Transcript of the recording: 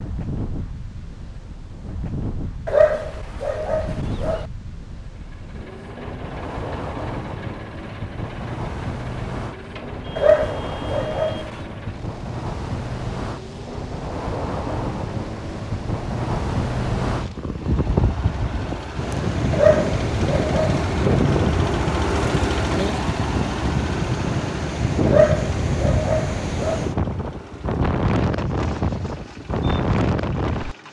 (no speech)